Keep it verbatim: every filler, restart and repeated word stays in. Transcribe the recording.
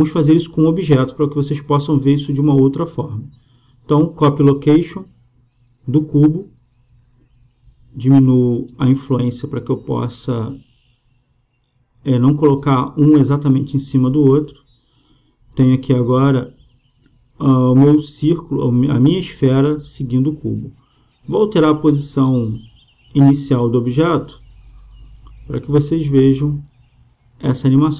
Vamos fazer isso com um objeto para que vocês possam ver isso de uma outra forma. Então, copy location do cubo, diminuo a influência para que eu possa é, não colocar um exatamente em cima do outro. Tenho aqui agora uh, o meu círculo, a minha esfera seguindo o cubo. Vou alterar a posição inicial do objeto para que vocês vejam essa animação.